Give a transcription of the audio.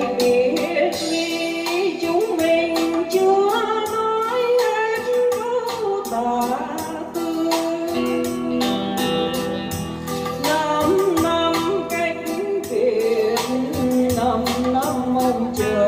(no speech)